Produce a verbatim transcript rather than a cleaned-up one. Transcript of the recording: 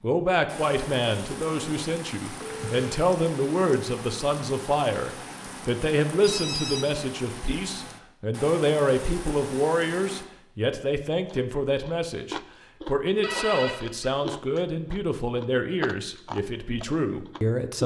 Go back, white man, to those who sent you, and tell them the words of the sons of fire, that they have listened to the message of peace, and though they are a people of warriors, yet they thanked him for that message. For in itself it sounds good and beautiful in their ears, if it be true. Here it's